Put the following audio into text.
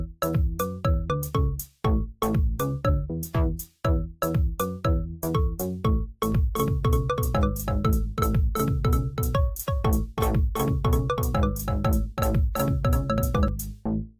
(no speech)